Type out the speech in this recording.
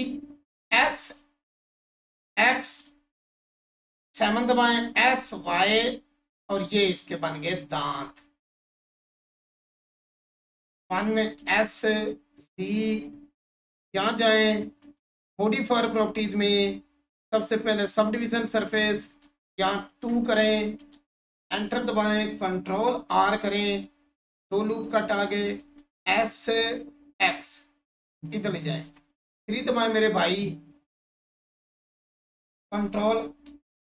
S x 7 दबाएं, S Y, और ये इसके बन गए दांत। 1 एस सी, यहाँ जाएं मॉडिफायर प्रॉपर्टीज में, सबसे पहले सब डिवीजन सरफेस यहाँ 2 करें, एंटर दबाएं, कंट्रोल आर करें, 2 लूप कट आगे, एस एक्स इधर ले जाएं, 3 दबाएं मेरे भाई, कंट्रोल